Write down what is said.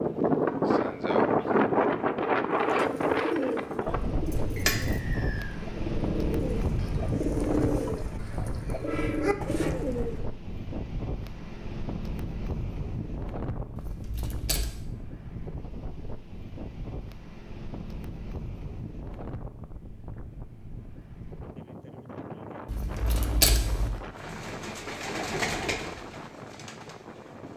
(no speech)